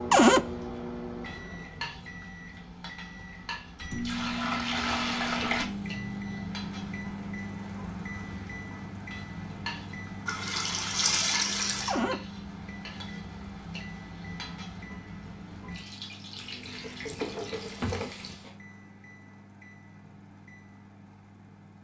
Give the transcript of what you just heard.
(no speech)